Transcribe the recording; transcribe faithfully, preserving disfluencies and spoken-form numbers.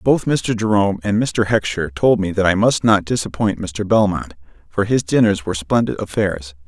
Both Mister Jerome and Mister Heckscher told me that I must not disappoint Mister Belmont, for his dinners were splendid affairs.